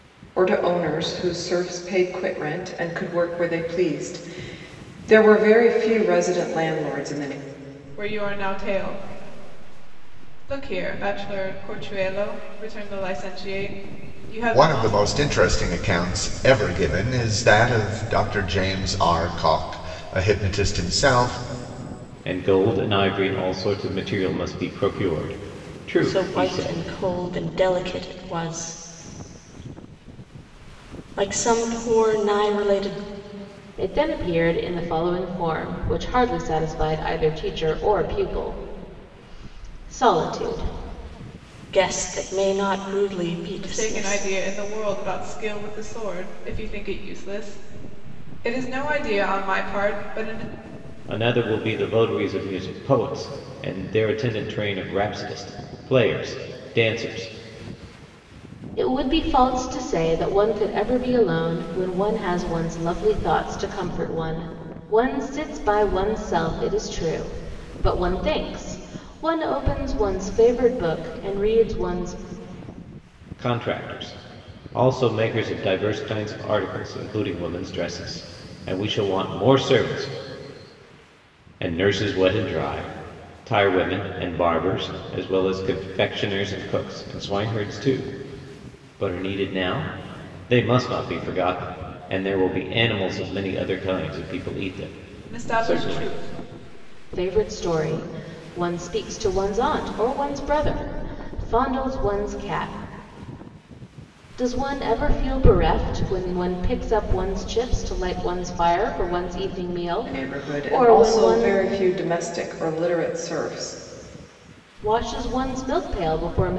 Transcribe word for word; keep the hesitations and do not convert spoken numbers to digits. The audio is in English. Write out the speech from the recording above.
or to owners whose serfs paid quit rent and could work where they pleased. There were very few resident landlords in the neighborhood. Where you are now Teo. Look here, Bachelor Corchuelo, returned the licentiate. You have One of the most interesting accounts ever given is that of Doctor James R. Koch, a hypnotist himself. And gold and ivory and all sorts of material must be procured. True, so white and cold and delicate it was. Like some poor, nigh-related... It then appeared in the following form, which hardly satisfied either teacher or pupil. Solitude. Guest that may not rudely be dismissed. Take an idea in the world about skill with the sword, if you think it useless. It is no idea on my part, but an... Another will be the votaries of music, poets, and their attendant train of rhapsodists, players, dancers. It would be false to say that one could ever be alone when one has one's lovely thoughts to comfort one. One sits by oneself, it is true, but one thinks. One opens one's favorite book and reads one's... Contractors, also makers of diverse kinds of articles, including women's dresses, and we shall want more servants, and nurses wet and dry, tire women and barbers, as well as confectioners and cooks, and swineherds too. But are needed now? They must not be forgotten, and there will be animals of many other kinds if people eat them. Established truth. Favorite story. One speaks to one's aunt or one's brother, fondles one's cat. Does one ever feel bereft when one picks up one's chips to light one's fire for one's evening meal? Neighborhood, and or also when one very few domestic or literate serfs. Washes one's milk pail before